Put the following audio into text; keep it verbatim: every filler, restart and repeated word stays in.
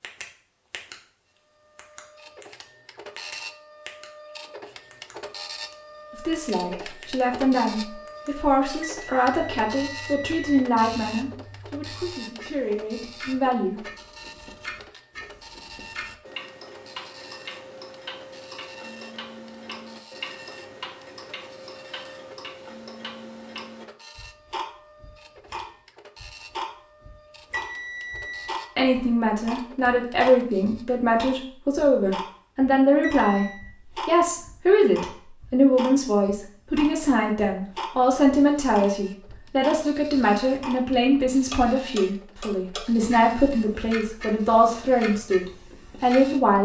With this light she left them then. If horses or other cattle were treated in like manner, they would quickly deteriorate in value. Anything matter now that everything that mattered was over? And then the reply, "Yes, who is it?" in a woman's voice. Putting aside, then, all sentimentality, let us look at the matter in a plain business point of view, fully, and is now put in the place where the doll's throne stood a little while